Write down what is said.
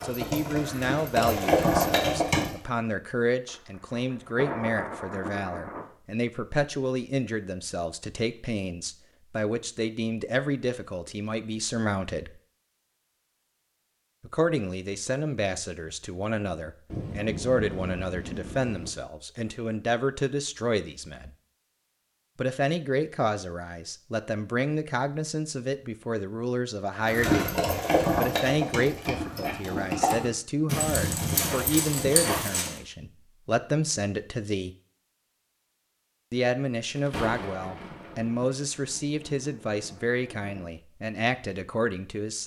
So the Hebrews now valued themselves upon their courage and claimed great merit for their valor, and they perpetually injured themselves to take pains, by which they deemed every difficulty might be surmounted. Accordingly, they sent ambassadors to one another, and exhorted one another to defend themselves, and to endeavor to destroy these men. But if any great cause arise, let them bring the cognizance of it before the rulers of a higher dignity. But if any great difficulty arise that is too hard for even their determination, let them send it to thee. The admonition of Raguel, and Moses received his advice very kindly, and acted according to his